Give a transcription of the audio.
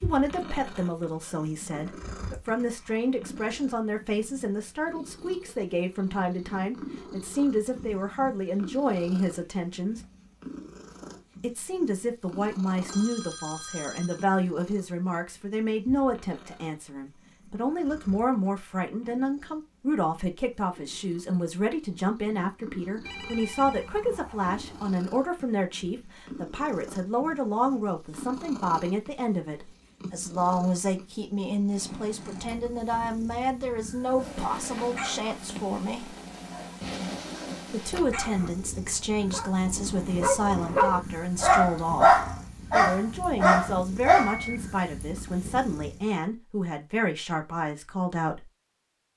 He wanted to pet them a little, so he said, but from the strained expressions on their faces and the startled squeaks they gave from time to time, it seemed as if they were hardly enjoying his attentions. It seemed as if the white mice knew the false hare and the value of his remarks, for they made no attempt to answer him, but only looked more and more frightened and uncomfortable. Rudolph had kicked off his shoes and was ready to jump in after Peter when he saw that, quick as a flash, on an order from their chief, the pirates had lowered a long rope with something bobbing at the end of it. As long as they keep me in this place pretending that I am mad, there is no possible chance for me. The two attendants exchanged glances with the asylum doctor and strolled off. They were enjoying themselves very much in spite of this, when suddenly Anne, who had very sharp eyes, called out,